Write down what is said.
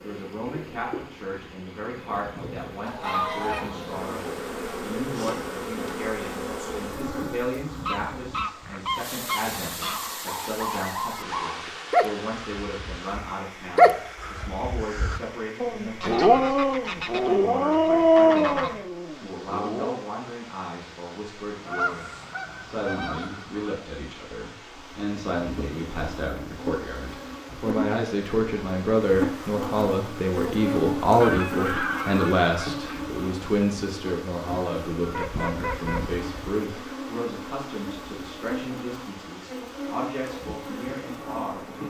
There was a Roman Catholic church in the very heart of that one-time Puritan stronghold, the New York Unitarian, Episcopalians, Baptists, and Second Adventists that settled down comfortably, where once they would have been run out of town. The small boys are separated from the family, who allow no wandering eyes or whispered words. Silently, we looked at each other, and silently we passed out in the courtyard. For my eyes they tortured my brother, Norhala. They were evil, all evil. And at last, it was twin sister of Norhala who looked upon her from the face of Ruth. Who was accustomed to the stretching distances, objects both near and far,